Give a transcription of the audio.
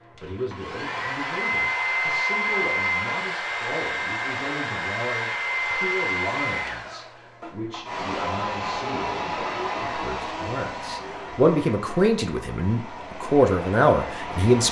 but he was good and behaving. A simple and modest quality presented large, clear lines, which the eye seemed at first glance. One became acquainted with him in a quarter of an hour, and he